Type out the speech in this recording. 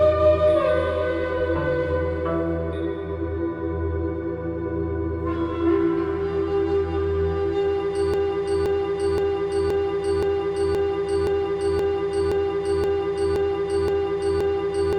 (no speech)